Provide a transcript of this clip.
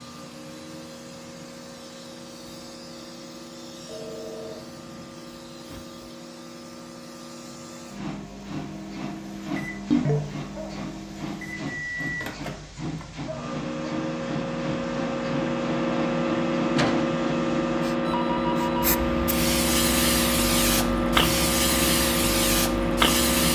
(no speech)